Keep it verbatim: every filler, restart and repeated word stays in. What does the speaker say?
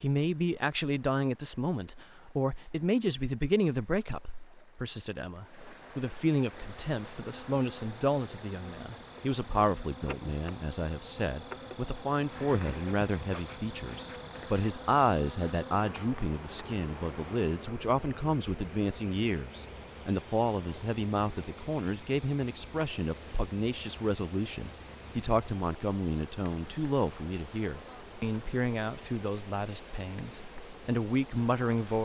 He may be actually dying at this moment, or it may just be the beginning of the breakup, persisted Emma, with a feeling of contempt for the slowness and dullness of the young man. He was a powerfully built man, as I have said, with a fine forehead and rather heavy features, but his eyes had that odd drooping of the skin above the lids which often comes with advancing years, and the fall of his heavy mouth at the corners gave him an expression of pugnacious resolution. He talked to Montgomery in a tone too low for me to hear, peering out through those latticed panes, and a weak muttering voice